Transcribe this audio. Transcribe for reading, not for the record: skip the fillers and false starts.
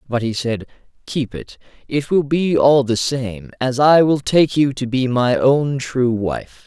But he said, "Keep it. It will be all the same, as I will take you to be my own true wife."